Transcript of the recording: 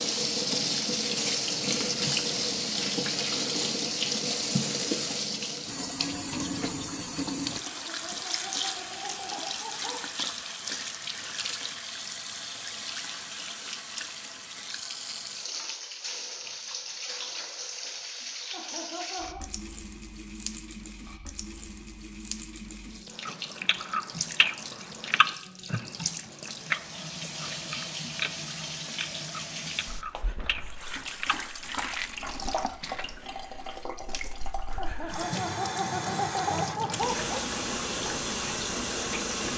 (no speech)